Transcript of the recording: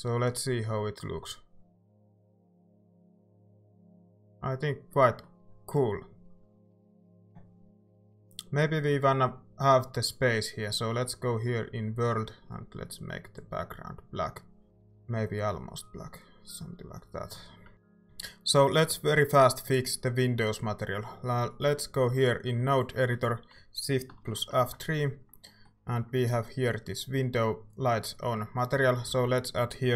So let's see how it looks. I think quite cool. Maybe we wanna have the space here, so let's go here in world and let's make the background black. Maybe almost black, something like that. So let's very fast fix the Windows material. Let's go here in node editor, Shift plus F3, and we have here this window lights on material. So let's add here